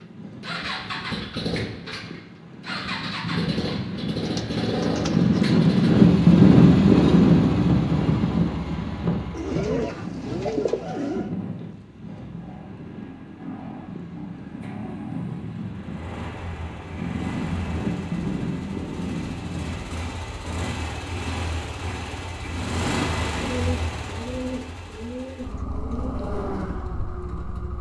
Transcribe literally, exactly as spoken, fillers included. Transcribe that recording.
(no speech)